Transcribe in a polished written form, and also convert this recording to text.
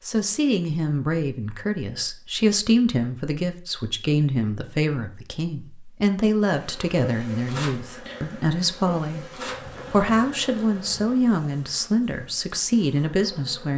So seeing him brave and courteous, she esteemed him for the gifts which gained him the favor of the King, and they loved together in their youth at his folly. For how should one so young and slender succeed in a business wherein